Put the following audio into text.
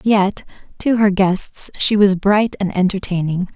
Yet, to her guests, she was bright and entertaining.